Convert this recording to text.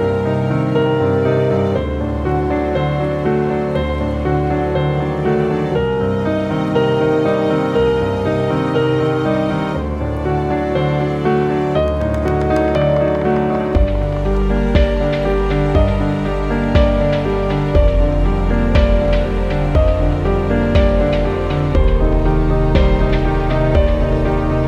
(no speech)